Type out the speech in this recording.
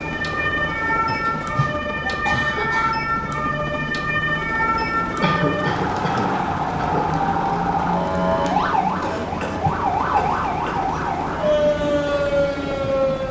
(no speech)